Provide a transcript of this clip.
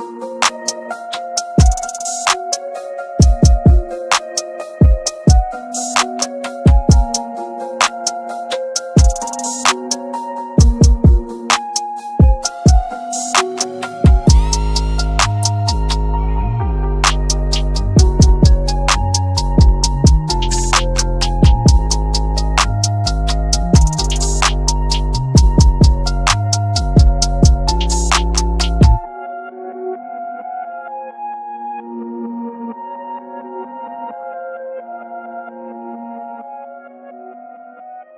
(no speech)